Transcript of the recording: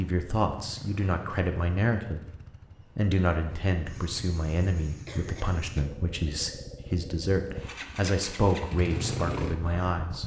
your thoughts, you do not credit my narrative, and do not intend to pursue my enemy with the punishment which is his desert. As I spoke, rage sparkled in my eyes.